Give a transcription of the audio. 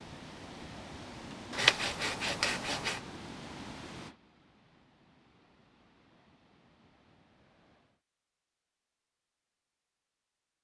(no speech)